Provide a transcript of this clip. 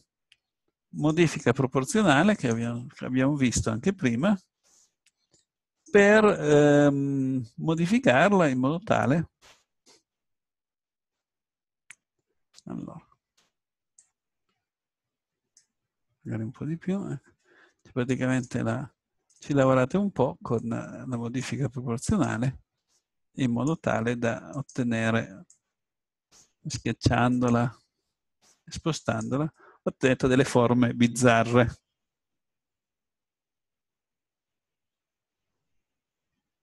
modifica proporzionale che abbiamo visto anche prima, per modificarla in modo tale. Allora, magari un po' di più. Praticamente ci lavorate un po' con la modifica proporzionale in modo tale da ottenere, schiacciandola e spostandola, ottenete delle forme bizzarre.